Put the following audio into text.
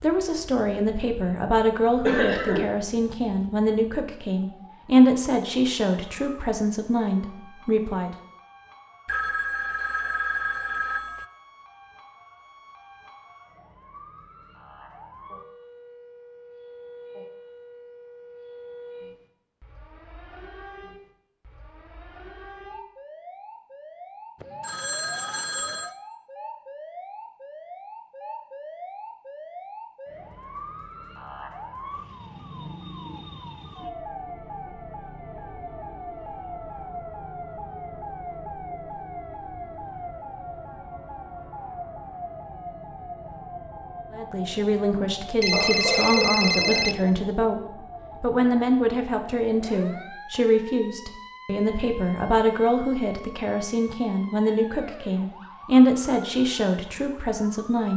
There was a story in the paper about a girl who lit the kerosene can when the new cook came, and it said she showed true presence of mind," replied. Gladly she relinquished Kitty to the strong arms that lifted her into the boat, but when the men would have helped her in too, she refused. In the paper about a girl who hid the kerosene can when the new cook came, and it said she showed true presence of mind,